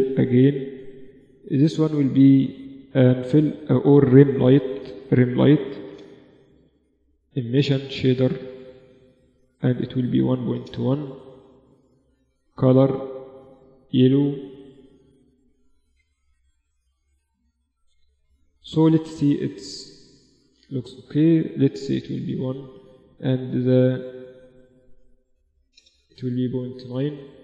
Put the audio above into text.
again. This one will be fill or rim light emission shader, and it will be 1.1. color yellow. So let's see, it looks okay. Let's say it will be 1, and it will be 0.9.